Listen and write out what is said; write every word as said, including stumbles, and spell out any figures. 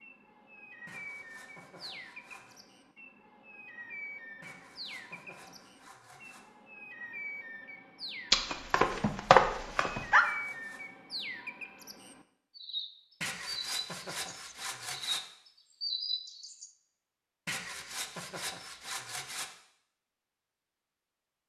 (no speech)